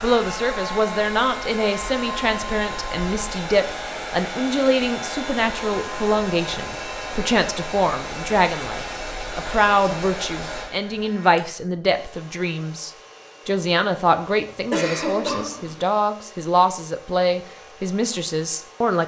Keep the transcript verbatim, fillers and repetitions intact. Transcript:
Below the surface, was there not, in a semi-transparent and misty dip, an undulating supernatural prolongation, perchance deformed and dragon-like, a proud virtue, ending in vice in the depth of dreams? Josiana thought great things of his horses, his dogs, his losses at play, his mistresses, born like